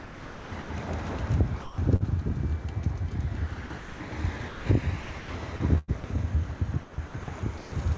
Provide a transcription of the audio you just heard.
(no speech)